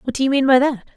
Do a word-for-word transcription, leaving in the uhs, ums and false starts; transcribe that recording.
What do you mean by that?